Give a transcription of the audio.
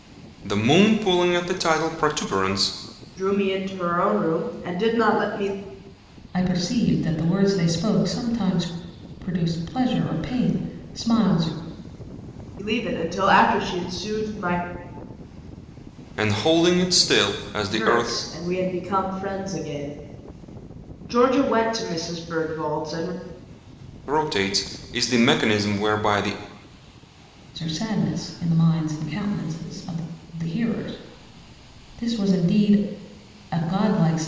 The moon pulling at the tidal protuberance drew me into her own room and did not let me. I perceived that the words they spoke sometimes produced pleasure or pain, smiles. Leave it until after she had soothed my. And holding it still as the earth. And we had become friends again. Georgia went to Mrs. Bergwald's and. Rotates is the mechanism whereby the. There's sadness in the minds and countenances of the hearers. This was indeed a godlike